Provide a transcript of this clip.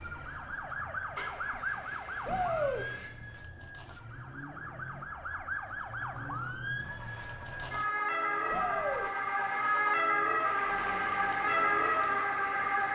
(no speech)